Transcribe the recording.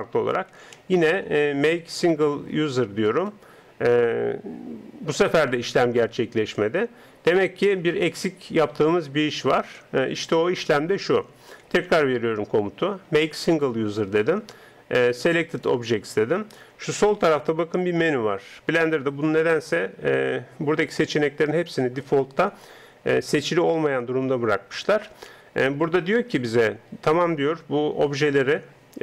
olarak yine make single user diyorum. Bu sefer de işlem gerçekleşmedi. Demek ki bir eksik yaptığımız bir iş var. İşte o işlem de şu. Tekrar veriyorum komutu. Make single user dedim. Selected objects dedim. Şu sol tarafta bakın bir menü var. Blender'da bunu nedense buradaki seçeneklerin hepsini default'ta seçili olmayan durumda bırakmışlar. Burada diyor ki bize tamam diyor bu objeleri